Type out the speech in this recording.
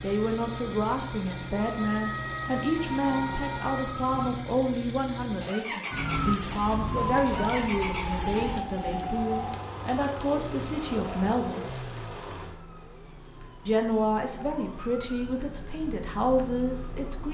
They were not so grasping as Batman, and each man pecked out a farm of only 100 acres. These farms were very valuable in the days of the late boom, and are called the city of Melbourne. Genoa is very pretty with its painted houses, its